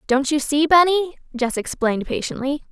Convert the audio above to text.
"Don't you see, Benny?" Jess explained patiently.